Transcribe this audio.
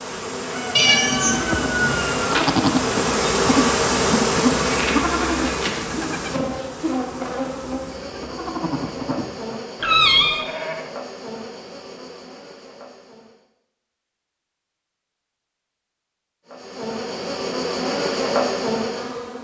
(no speech)